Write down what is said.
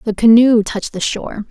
The canoe touched the shore.